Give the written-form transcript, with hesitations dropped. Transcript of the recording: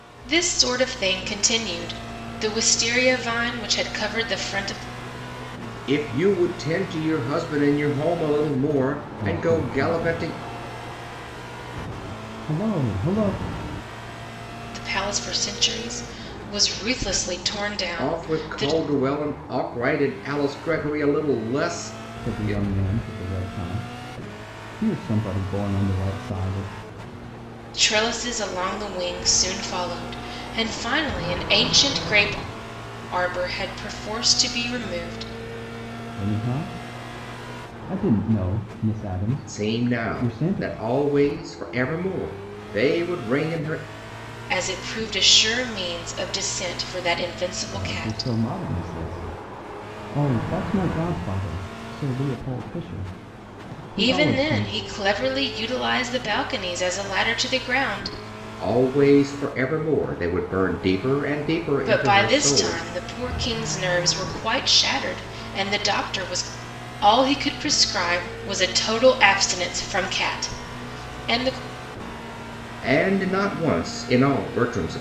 This sort of thing continued. The wisteria vine which had covered the front of... If you would tend to your husband and your home a little more, and go gallivanting... Hello. The palace for centuries was ruthlessly torn down. Off with Calderwell and Arkwright and Alice Gregory a little less, said the young man at the right time. He was somebody born on the right side of... Trellises along the wings soon followed, and finally an ancient grape arbor had perforce to be removed. Anyhow, I didn't know, Miss Adams. Same now, that always, forevermore, they would ring in her... As it proved a sure means of descent for that invincible cat. So modern is this? Oh, that's my godfather, Sir Leopold Fisher. Even then, he cleverly utilized the balconies as a ladder to the ground. Always, forevermore, they would burn deeper and deeper into her soul. But by this time, the poor king's nerves were quite shattered, and the doctor was... All he could prescribe was a total abstinence from cat. And not once, in all Bertram's